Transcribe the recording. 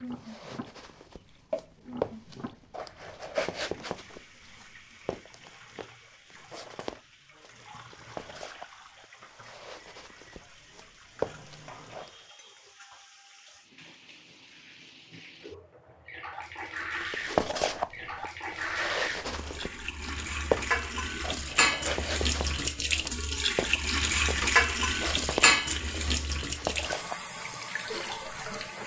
(no speech)